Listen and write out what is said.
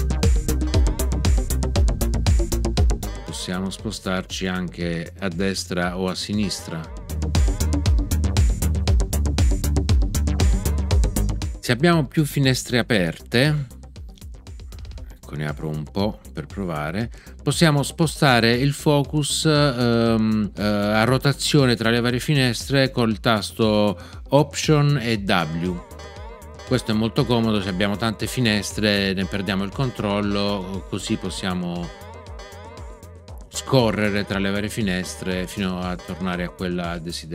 Possiamo spostarci anche a destra o a sinistra. Se abbiamo più finestre aperte, ecco, ne apro un po' per provare, possiamo spostare il focus a rotazione tra le varie finestre col tasto Option e W. Questo è molto comodo se abbiamo tante finestre, ne perdiamo il controllo, così possiamo scorrere tra le varie finestre fino a tornare a quella desiderata.